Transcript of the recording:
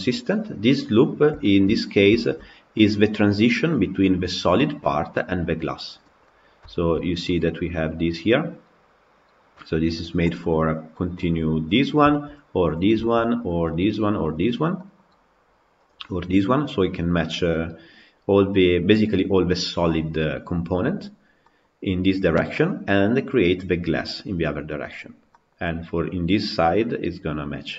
consistent. This loop, in this case, is the transition between the solid part and the glass. So you see that we have this here. So this is made for continue this one, or this one, or this one, or this one, or this one. So you can match basically all the solid component in this direction and create the glass in the other direction. And in this side, it's gonna match